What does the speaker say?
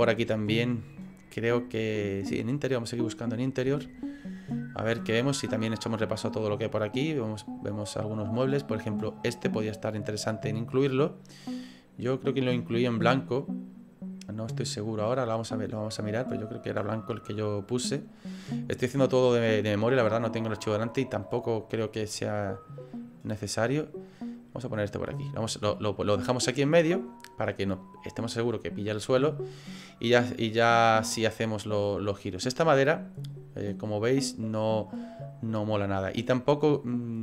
Por aquí también. Creo que sí, en interior. Vamos a seguir buscando en interior. A ver qué vemos. Si también echamos repaso a todo lo que hay por aquí. Vemos algunos muebles. Por ejemplo, este podría estar interesante en incluirlo. Yo creo que lo incluí en blanco. No estoy seguro ahora, lo vamos a mirar, pero yo creo que era blanco el que yo puse. Estoy haciendo todo de memoria, la verdad no tengo el archivo delante y tampoco creo que sea necesario. Vamos a poner este por aquí. Lo dejamos aquí en medio para que no estemos seguros que pilla el suelo y ya sí hacemos los giros. Esta madera, como veis, no mola nada y tampoco